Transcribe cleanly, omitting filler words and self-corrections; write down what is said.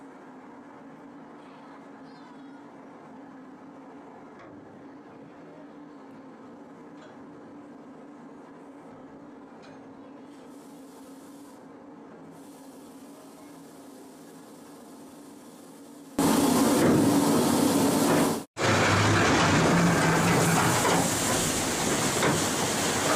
(no speech)